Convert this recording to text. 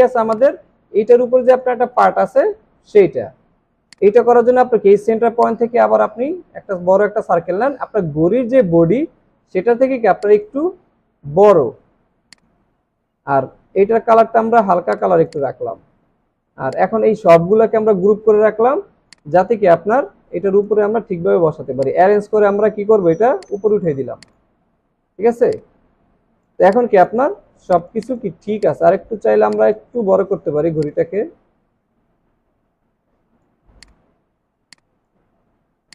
আছে আমাদের এইটার উপর যে আপনার একটা পার্ট আছে সেইটা, এইটা করার জন্য আপনাকে এই সেন্টার পয়েন্ট থেকে আবার আপনি একটা বড় একটা সার্কেল নেন। আপনার ঘড়ির যে বডি সেটা থেকে কি আপনার একটু বড়, আর এইটার কালারটা আমরা হালকা কালার একটু রাখলাম। আর এখন এই সবগুলোকে আমরা গ্রুপ করে রাখলাম যাতে কি আপনার এটার উপরে আমরা ঠিকভাবে বসাতে পারি। অ্যারেঞ্জ করে আমরা কি করব, এটা উপরে উঠিয়ে দিলাম, ঠিক আছে। তো এখন কি আপনার সবকিছু কি ঠিক আছে। আর একটু চাইলে আমরা একটু বড় করতে পারি ঘড়িটাকে,